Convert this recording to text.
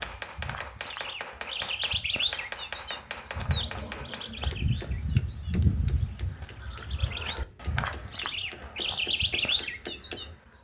(no speech)